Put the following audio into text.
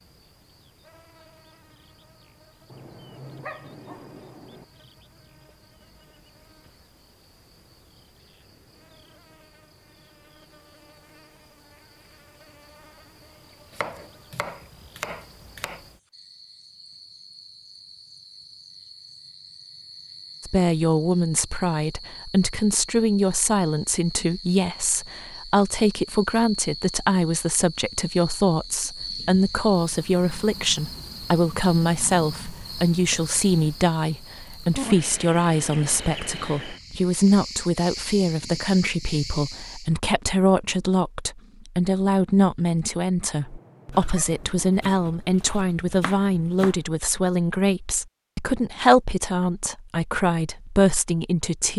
Spare your woman's pride, and construing your silence into yes, I'll take it for granted that I was the subject of your thoughts, and the cause of your affliction. I will come myself, and you shall see me die, and feast your eyes on the spectacle. She was not without fear of the country people, and kept her orchard locked, and allowed not men to enter. Opposite was an elm entwined with a vine loaded with swelling grapes. I couldn't help it, aunt, I cried, bursting into tears.